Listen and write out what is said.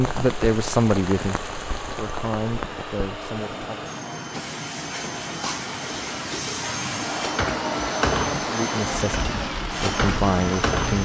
that there was somebody with him. For a kind, though somewhat puzzled absolute necessity of complying with King